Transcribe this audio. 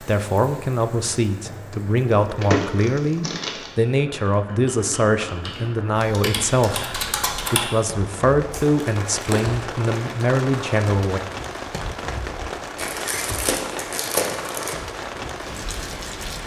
Therefore, we can now proceed to bring out more clearly the nature of this assertion and denial itself, which was referred to and explained in a merely general way.